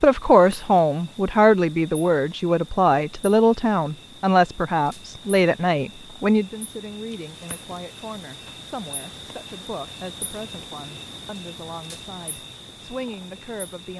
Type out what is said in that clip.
But of course home would hardly be the word she would apply to the little town, unless perhaps, late at night, when you'd been sitting reading in a quiet corner, somewhere, such a book as the present one, thunders along the side, swinging the curve of the